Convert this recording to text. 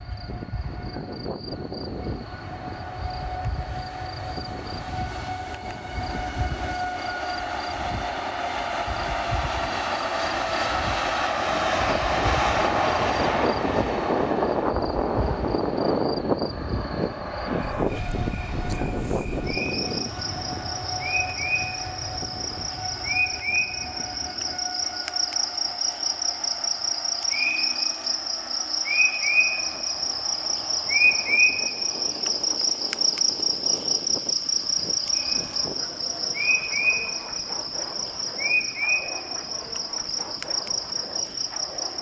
(no speech)